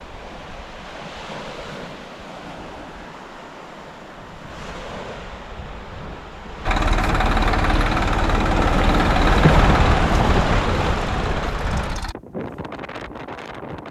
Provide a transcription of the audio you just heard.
(no speech)